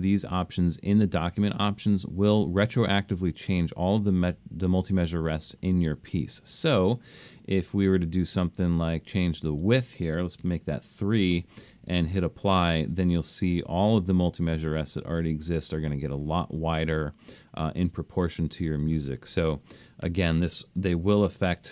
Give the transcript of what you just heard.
these options in the document options will retroactively change all of the multi-measure rests in your piece. So if we were to do something like change the width here, let's make that 3 and hit apply, then you'll see all of the multi-measure rests that already exist are going to get a lot wider in proportion to your music. So again, they will affect